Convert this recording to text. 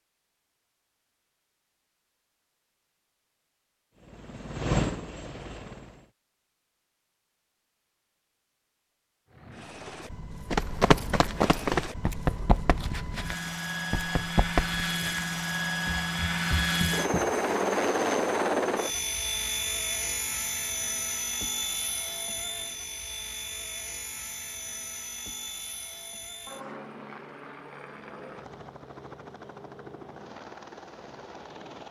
(no speech)